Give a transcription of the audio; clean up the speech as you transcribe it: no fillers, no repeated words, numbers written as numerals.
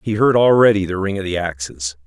He heard already the ring of the axes.